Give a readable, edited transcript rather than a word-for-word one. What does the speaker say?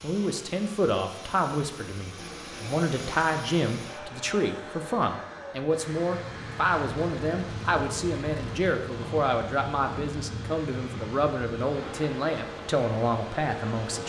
When we was 10 foot off, Tom whispered to me and wanted to tie Jim to the tree for fun. And what's more, if I was one of them, I would see a man in Jericho before I would drop my business and come to him for the rubbing of an old tin lamp, towing along a path amongst the